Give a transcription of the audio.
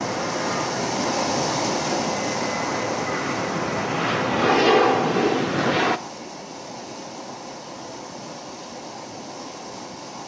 (no speech)